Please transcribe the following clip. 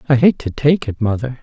I hate to take it, Mother.